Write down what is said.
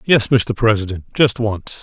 Yes, Mr. President, just once.